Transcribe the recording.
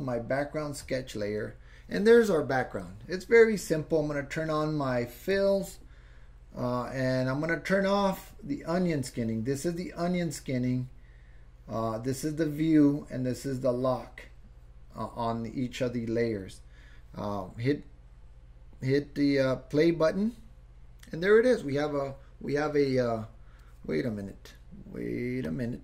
my background sketch layer, and there's our background. It's very simple. I'm going to turn on my fills and I'm going to turn off the onion skinning. This is the onion skinning, this is the view, and this is the lock on each of the layers. Hit the play button, and there it is. We have a wait a minute.